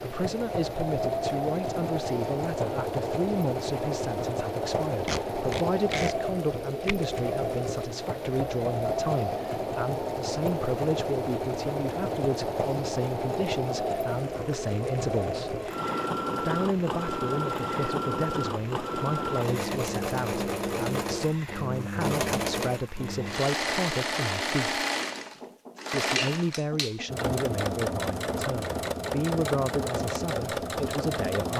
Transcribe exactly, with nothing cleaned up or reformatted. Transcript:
The prisoner is permitted to write and receive a letter after three months of his sentence have expired, provided his conduct and industry have been satisfactory during that time, and the same privilege will be continued afterwards on the same conditions and at the same intervals. Down in the bathroom at the foot of the debtors' wing, my clothes were set out, and some kind hand had spread a piece of bright carpet for my feet. It was the only variation on the remainder of my term. Being regarded as a Sabbath, it was a day of